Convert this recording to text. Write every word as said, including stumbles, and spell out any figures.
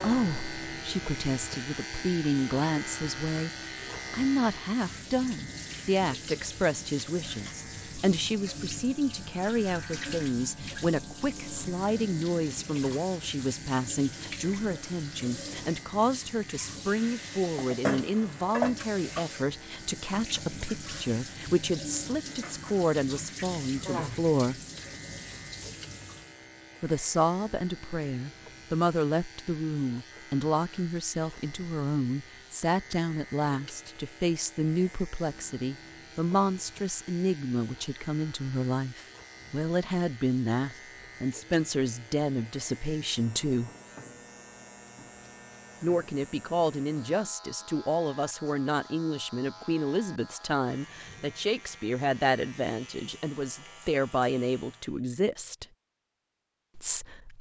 "Oh," she protested, with a pleading glance his way, "I'm not half done." The act expressed his wishes, and she was proceeding to carry out her things when a quick sliding noise from the wall she was passing drew her attention, and caused her to spring forward in an involuntary effort to catch a picture which had slipped its cord and was falling to the floor. With a sob and a prayer the mother left the room, and locking herself into her own, sat down at last to face the new perplexity, the monstrous enigma which had come into her life. Well, it had been that, and Spencer's den of dissipation too. Nor can it be called an injustice to all of us who are not Englishmen of Queen Elizabeth's time that Shakespeare had that advantage and was thereby enabled to exist. It's